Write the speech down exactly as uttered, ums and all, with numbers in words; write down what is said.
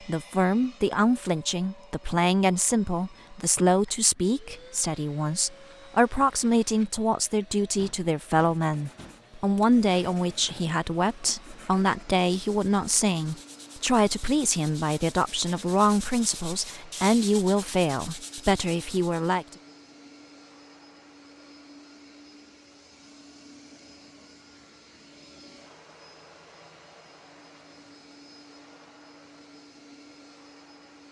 The firm, the unflinching, the plain and simple, the slow to speak, steady ones, are approximating towards their duty to their fellow men. On one day on which he had wept, on that day he would not sing. Try to please him by the adoption of wrong principles, and you will fail. Better if he were liked.